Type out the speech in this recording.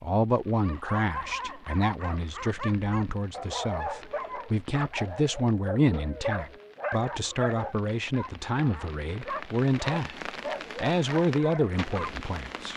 All but one crashed, and that one is drifting down towards the south. We've captured this one we're in intact. About to start operation at the time of the raid, we're intact, as were the other important plants.